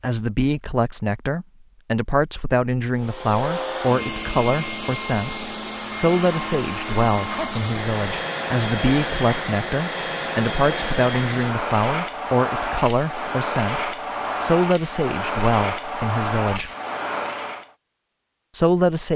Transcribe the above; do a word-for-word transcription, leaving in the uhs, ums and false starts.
As the bee collects nectar and departs without injuring the flower, or its color or scent, so let a sage dwell in his village. As the bee collects nectar and departs without injuring the flower, or its color or scent, so let a sage dwell in his village. So let a sage